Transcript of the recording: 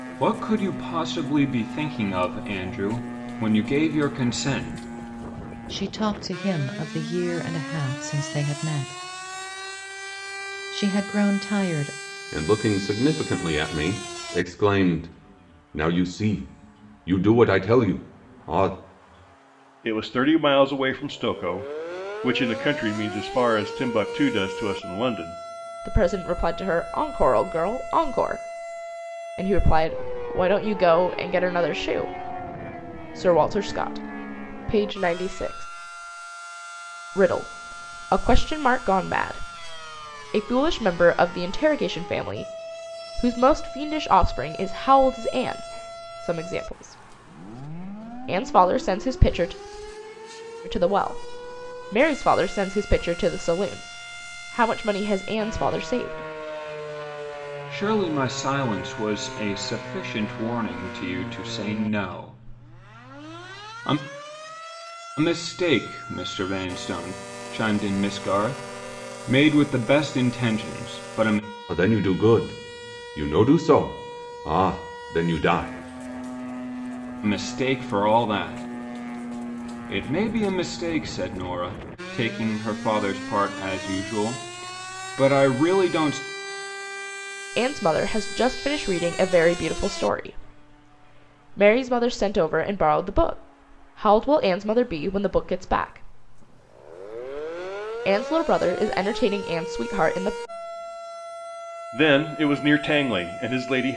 What could you possibly be thinking of, Andrew, when you gave your consent? She talked to him of the year and a half since they had met. She had grown tired, and looking significantly at me, exclaimed, "Now you see. You do what I tell you. It was 30 miles away from Stokoe, which in the country means as far as Timbuktu does to us in London. The president replied to her, "Encore, old girl, encore." And he replied, "Why don't you go and get another shoe?" Sir Walter Scott. Page 96. Riddle. A question mark gone mad. A foolish member of the interrogation family, whose most fiendish offspring is "How old is Anne?" Some examples. Anne's father sends his pitcher to the well. Mary's father sends his pitcher to the saloon. How much money has Anne's father saved? Surely my silence was a sufficient warning to you to say no. A mistake, Mr. Vanstone, chimed in Miss Garth. Made with the best intentions, but then you do good. You no do so. Then you die. A mistake for all that. It may be a mistake, said Nora, taking her father's part as usual, but I really don't... Anne's mother has just finished reading a very beautiful story. Mary's mother sent over and borrowed the book. How old will Anne's mother be when the book gets back? Anne's little brother is entertaining Anne's sweetheart in the... Then it was near Tangley, and his lady